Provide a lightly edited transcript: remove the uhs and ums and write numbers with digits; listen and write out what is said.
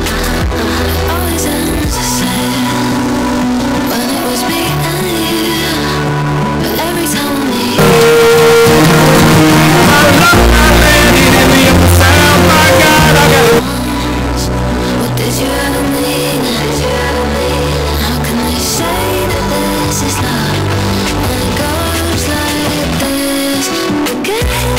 (no speech)